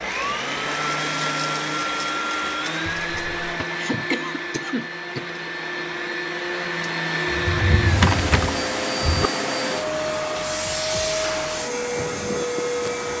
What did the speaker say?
(no speech)